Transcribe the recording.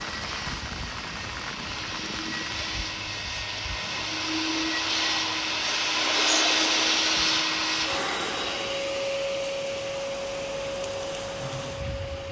(no speech)